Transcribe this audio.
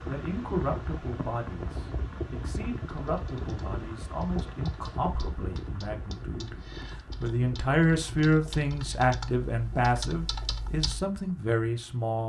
The incorruptible bodies exceed corruptible bodies almost incomparably in magnitude, for the entire sphere of things, active and passive, is something very small.